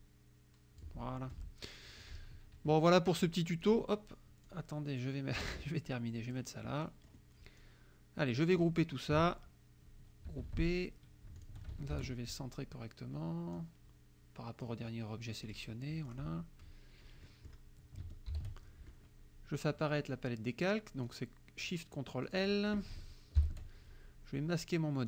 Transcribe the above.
Voilà. Bon, voilà pour ce petit tuto. Hop, attendez, je vais terminer. Je vais mettre ça là. Allez, je vais grouper tout ça. Grouper. Là, je vais centrer correctement par rapport au dernier objet sélectionné. Voilà. Je fais apparaître la palette des calques. Donc, c'est Shift, CTRL, L. Je vais masquer mon modèle.